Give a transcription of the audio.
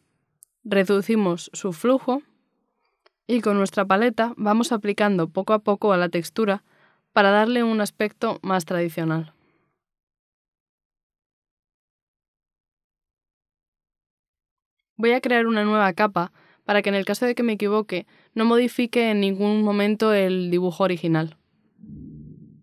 Reducimos su flujo y con nuestra paleta vamos aplicando poco a poco a la textura para darle un aspecto más tradicional. Voy a crear una nueva capa para que en el caso de que me equivoque no modifique en ningún momento el dibujo original.